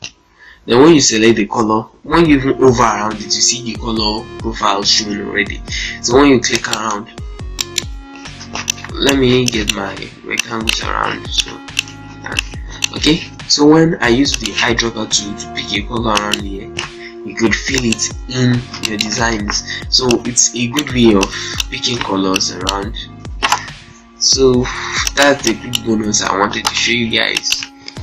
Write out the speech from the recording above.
Then when you select the color, when you even hover around it, you see the color profile showing already. So when you click around, let me get my rectangles around. So okay, so when I use the eyedropper tool to pick a color around here, you could fill it in your designs. So it's a good way of picking colors around. So that's the quick bonus I wanted to show you guys.